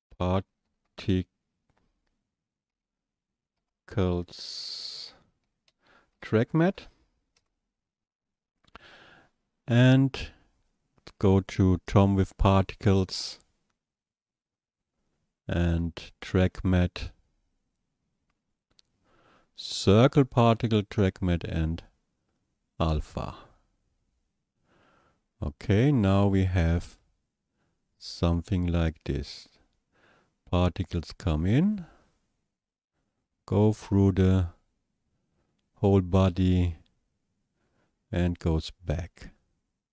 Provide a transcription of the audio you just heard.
particles track mat and go to Tom with particles and track mat, circle particle track mat and alpha. Okay, now we have something like this. Particles come in, go through the whole body and goes back.